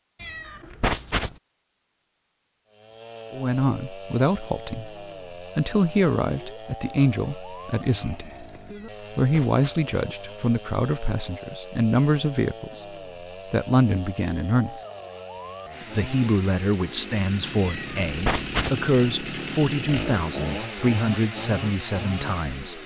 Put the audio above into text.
Went on without halting until he arrived at the Angel at Islington, where he wisely judged from the crowd of passengers and numbers of vehicles that London began in earnest. The Hebrew letter, which stands for A, occurs 42,377 times